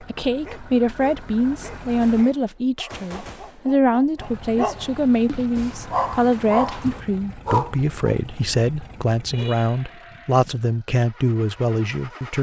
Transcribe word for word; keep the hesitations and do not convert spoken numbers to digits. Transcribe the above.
A cake made of red beans lay on the middle of each tray, and around it were placed sugar maple leaves, colored red and green. "Don't be afraid," he said, glancing round. "Lots of them can't do as well as you."